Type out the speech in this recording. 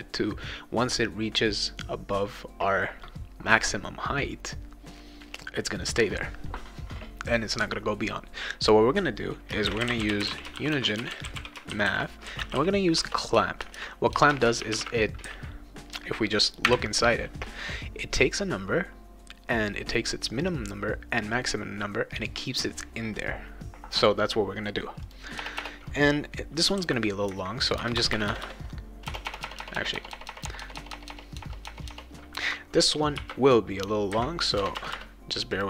to, once it reaches above our maximum height, it's gonna stay there and it's not gonna go beyond. So what we're gonna do is we're gonna use Unigine math, and we're gonna use clamp. What clamp does is if we just look inside it, it takes a number and it takes its minimum number and maximum number and it keeps it in there. So that's what we're gonna do. And this one's gonna be a little long, so I'm just gonna actually, this one will be a little long, so just bear with